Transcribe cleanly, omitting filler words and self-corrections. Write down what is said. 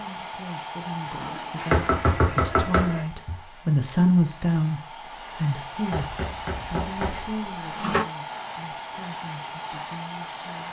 Close the window again. At twilight, when the sun was down, and fear, a very soul was there, lest something should begin with shame.